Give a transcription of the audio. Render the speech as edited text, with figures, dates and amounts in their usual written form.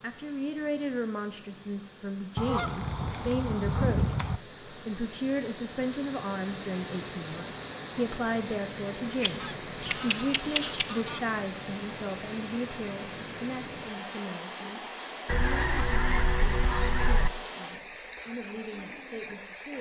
After reiterated remonstrances from James, Spain interposed and procured a suspension of arms during 18 months. He applied therefore to James, whose weakness disguised for himself under the appearance of finesse and dissimulation, and of leading a stately